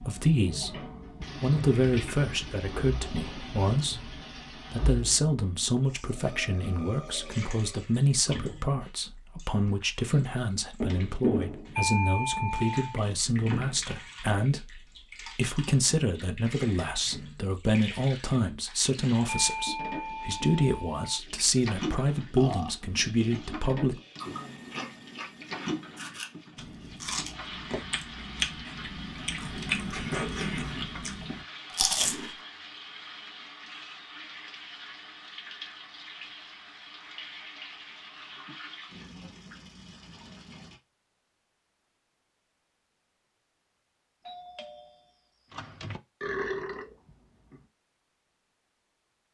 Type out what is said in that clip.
Of these, one of the very first that occurred to me was that there is seldom so much perfection in works composed of many separate parts upon which different hands had been employed as in those completed by a single master. And if we consider that nevertheless there have been at all times certain officers whose duty it was to see that private buildings contributed to public